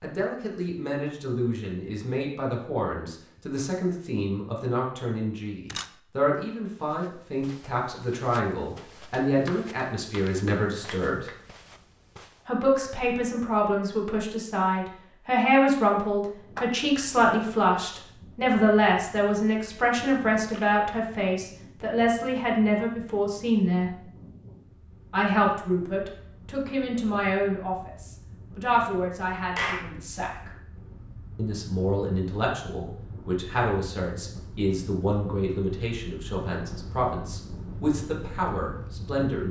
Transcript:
A delicately managed allusion is made by the horns to the second theme of the nocturne in G. There are even 5 faint taps of the triangle, and the idyllic atmosphere is never disturbed. Her books, papers, and problems were pushed aside. Her hair was rumpled, her cheeks slightly flushed. Nevertheless, there was an expression of rest about her face that Leslie had never before seen there. I helped Rupert, took him into my own office, but afterwards I had to give him the sack. Moral and intellectual, which Hadow asserts is the one great limitation of Chopin's province, with the power, splendor,